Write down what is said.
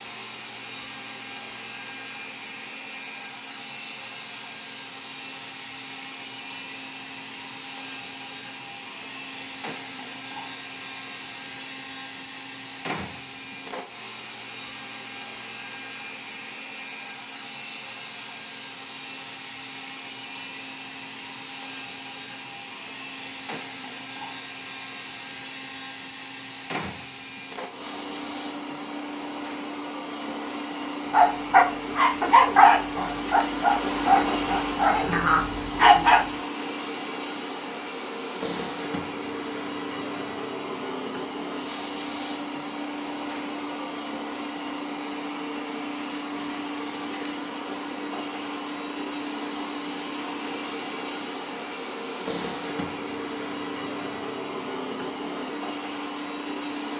(no speech)